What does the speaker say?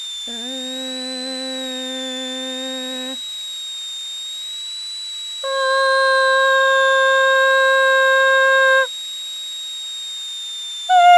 (no speech)